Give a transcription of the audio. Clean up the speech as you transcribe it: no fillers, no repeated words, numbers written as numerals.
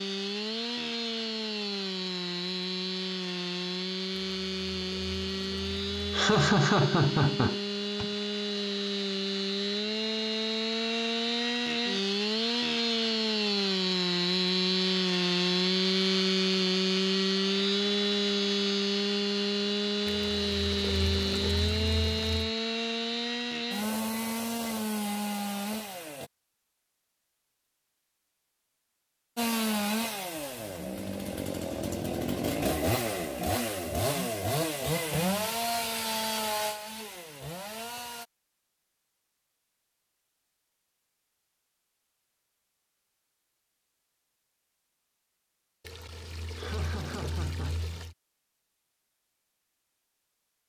(no speech)